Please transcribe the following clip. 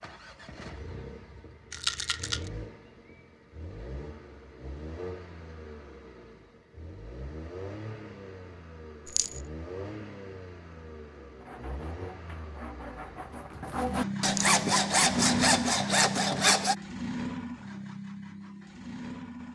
(no speech)